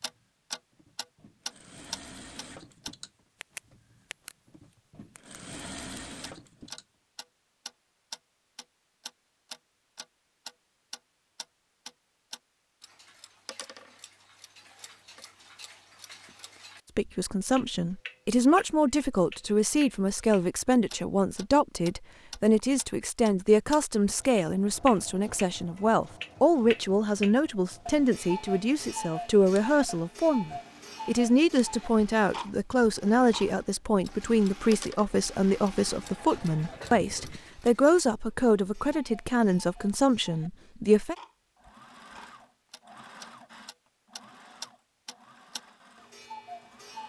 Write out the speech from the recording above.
Conspicuous consumption. It is much more difficult to recede from a scale of expenditure once adopted than it is to extend the accustomed scale in response to an accession of wealth. All ritual has a notable tendency to reduce itself to a rehearsal of formula. It is needless to point out the close analogy at this point between the priestly office and the office of the footman. Based, there grows up a code of accredited canons of consumption. The effect